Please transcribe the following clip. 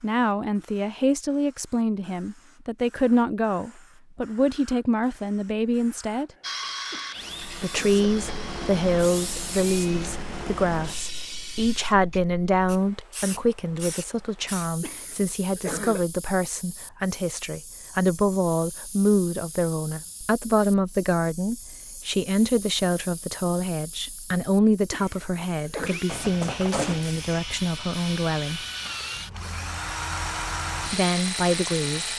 Now Anthea hastily explained to him that they could not go, but would he take Martha and the baby instead? The trees, the hills, the leaves, the grass, each had been endowed and quickened with a subtle charm since he had discovered the person and history, and above all, mood of their owner. At the bottom of the garden, she entered the shelter of the tall hedge, and only the top of her head could be seen hastening in the direction of her own dwelling. Then, by degrees,